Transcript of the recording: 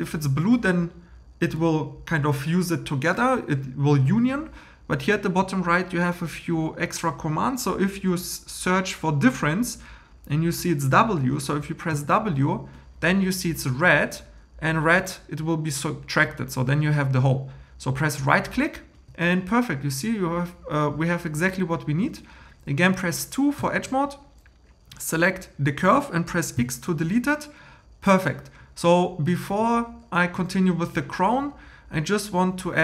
if it's blue, then it will kind of fuse it together, it will union. But here at the bottom right, you have a few extra commands. So if you search for difference and you see it's W, so if you press W, then you see it's red, and red, it will be subtracted. So then you have the whole. So press right click and perfect. You see you have, we have exactly what we need. Again, press 2 for edge mode, select the curve and press X to delete it. Perfect. So before I continue with the crown, I just want to add